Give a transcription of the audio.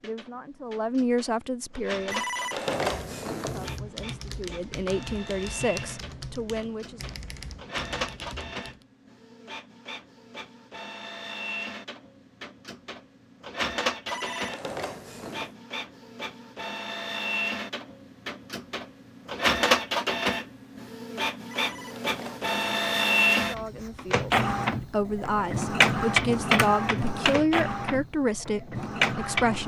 But it was not until 11 years after this period that was instituted in 1836 to win which is... dog in the field over the eyes, which gives the dog the peculiar characteristic expression